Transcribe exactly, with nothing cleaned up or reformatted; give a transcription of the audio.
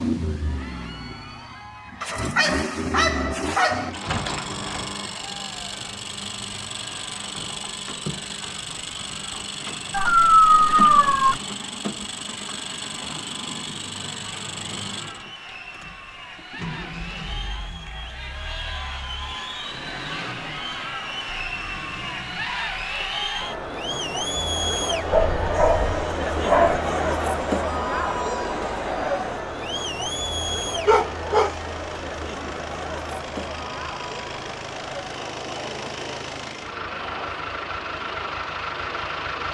(no speech)